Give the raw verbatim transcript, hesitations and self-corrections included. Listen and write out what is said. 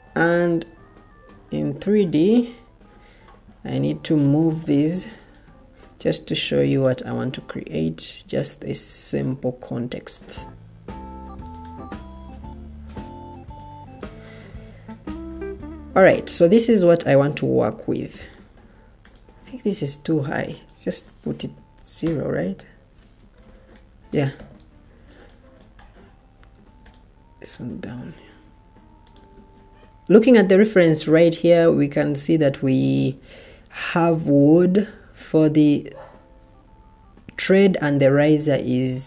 And in three D, I need to move these just to show you what I want to create, just a simple context. All right, so this is what I want to work with. I think this is too high. Just put it zero, right? Yeah. This one down. Looking at the reference right here, we can see that we have wood for the tread and the riser is